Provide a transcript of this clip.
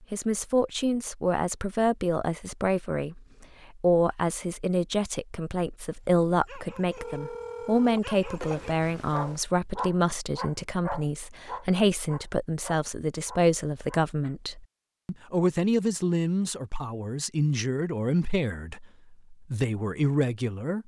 His misfortunes were as proverbial as his bravery, or as his energetic complaints of ill luck could make them. All men capable of bearing arms rapidly mustered into companies and hastened to put themselves at the disposal of the government. Or with any of his limbs or powers injured or impaired. They were irregular,